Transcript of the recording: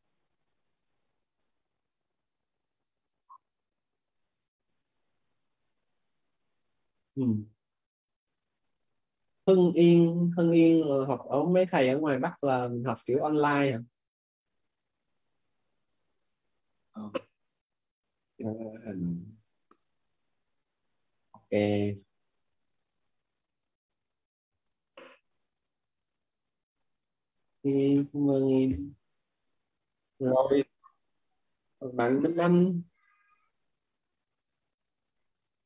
Ừ. Hưng Yên học ở mấy thầy ở ngoài Bắc là mình học kiểu online hả? Ờ, ờ, ok. Thì cảm ơn em. Rồi, còn bạn Minh Anh.